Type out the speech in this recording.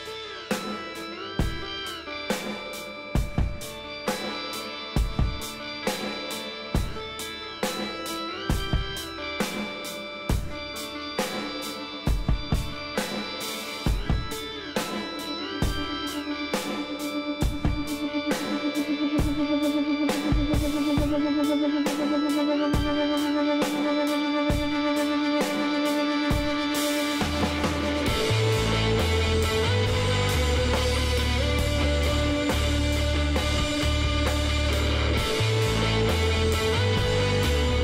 (no speech)